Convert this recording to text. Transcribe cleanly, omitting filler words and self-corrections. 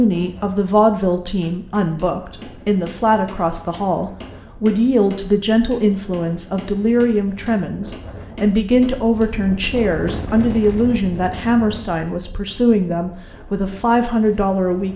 of the vaudeville team, unbooked, in the flat across the hall, would yield to the gentle influence of delirium tremens and begin to overturn chairs under the illusion that Hammerstein was pursuing them with a $500 a week